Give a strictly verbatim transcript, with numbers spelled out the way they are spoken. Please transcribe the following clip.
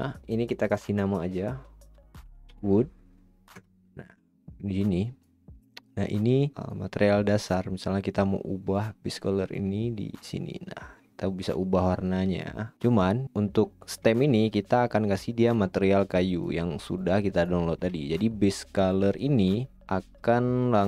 Nah, ini kita kasih nama aja wood. Nah, di sini. Nah, ini uh, material dasar. Misalnya kita mau ubah base color ini di sini. Nah, kita bisa ubah warnanya. Cuman untuk stem ini kita akan kasih dia material kayu yang sudah kita download tadi. Jadi base color ini akan